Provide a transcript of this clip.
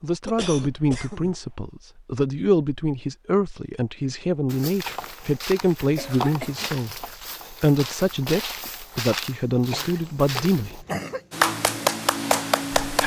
The struggle between two principles, the duel between his earthly and his heavenly nature, had taken place within his soul, and at such depth that he had understood it but dimly.